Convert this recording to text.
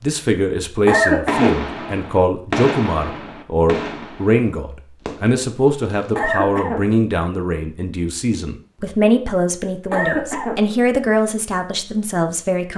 This figure is placed in a field and called Jokumar, or rain god, and is supposed to have the power of bringing down the rain in due season. With many pillows beneath the windows, and here the girls established themselves very comfortably.